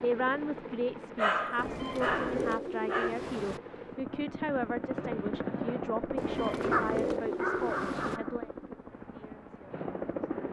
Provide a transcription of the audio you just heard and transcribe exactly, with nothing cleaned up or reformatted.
They ran with great speed, half supporting and half dragging our hero, who could however distinguish a few dropping shots fired about the spot which he had left.